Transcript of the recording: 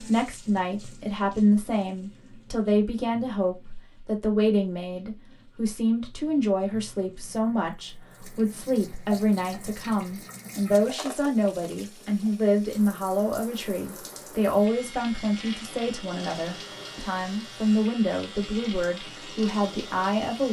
Next night it happened the same, till they began to hope that the waiting-maid, who seemed to enjoy her sleep so much, would sleep every night to come, and though she saw nobody, and he lived in the hollow of a tree, they always found plenty to say to one another. Time from the window the bluebird, who had the eye of a